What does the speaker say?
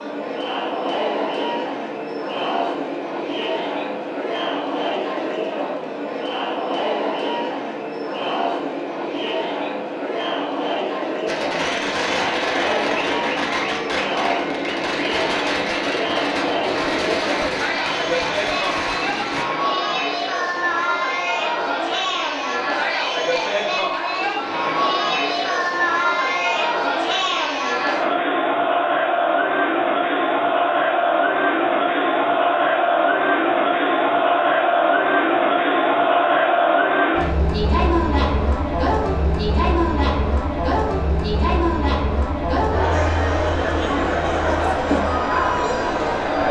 (no speech)